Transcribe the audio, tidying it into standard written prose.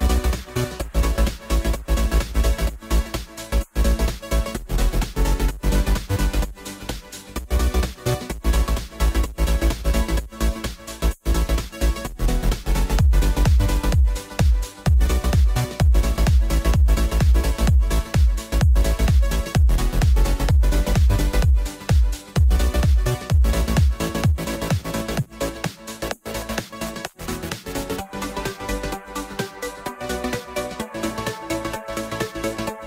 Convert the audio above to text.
(no speech)